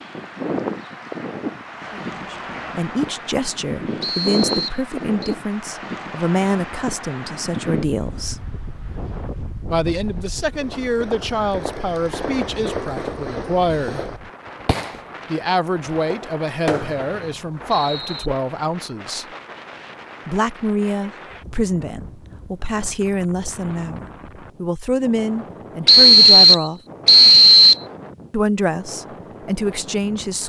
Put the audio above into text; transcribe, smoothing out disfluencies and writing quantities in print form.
And each gesture evinced the perfect indifference of a man accustomed to such ordeals. By the end of the second year, the child's power of speech is practically acquired. The average weight of a head of hair is from 5 to 12 ounces. Black Maria, prison van, will pass here in less than an hour. We will throw them in and hurry the driver off to undress and to exchange his